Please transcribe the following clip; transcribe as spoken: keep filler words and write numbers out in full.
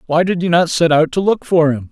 Why did you not set out to look for him?